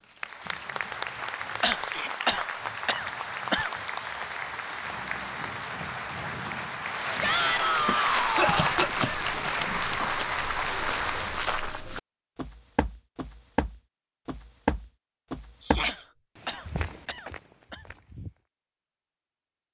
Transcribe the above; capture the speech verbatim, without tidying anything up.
Shit!